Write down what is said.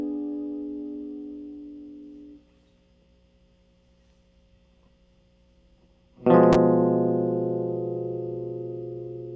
(no speech)